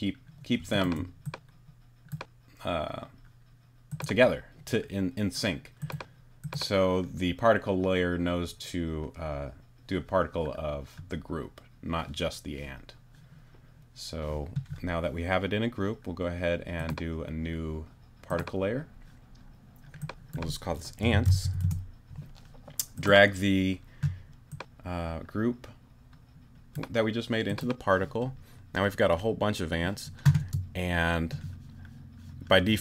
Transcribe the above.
keep them together in sync. So the particle layer knows to do a particle of the group, not just the and. So now that we have it in a group, we'll go ahead and do a new particle layer. We'll just call this ants. Drag the group that we just made into the particle. Now we've got a whole bunch of ants, and by default